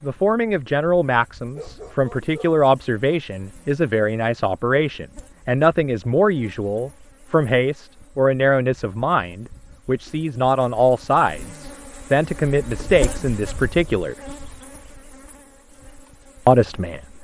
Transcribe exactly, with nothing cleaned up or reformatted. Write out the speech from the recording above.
The forming of general maxims from particular observation is a very nice operation, and nothing is more usual from haste or a narrowness of mind, which sees not on all sides, than to commit mistakes in this particular. Modest man.